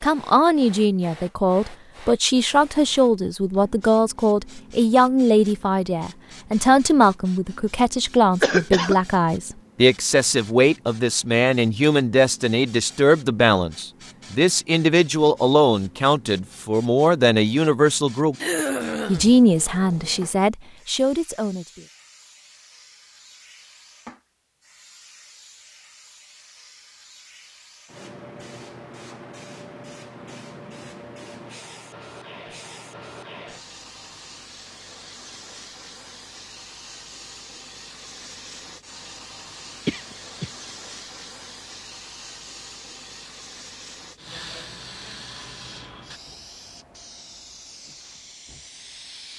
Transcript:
"Come on, Eugenia," they called, but she shrugged her shoulders with what the girls called a young lady-fied air, and turned to Malcolm with a coquettish glance with big black eyes. The excessive weight of this man in human destiny disturbed the balance. This individual alone counted for more than a universal group. Eugenia's hand, she said, showed its owner to be.